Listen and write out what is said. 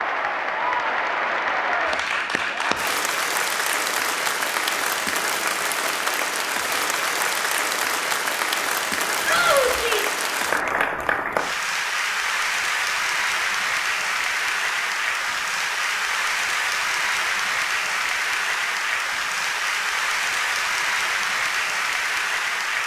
(no speech)